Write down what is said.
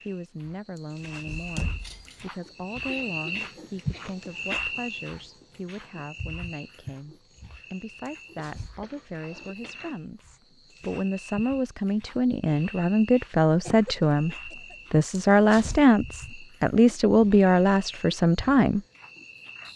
He was never lonely anymore, because all day long he could think of what pleasures he would have when the night came. And besides that, all the fairies were his friends. But when the summer was coming to an end, Robin Goodfellow said to him, "This is our last dance. At least it will be our last for some time."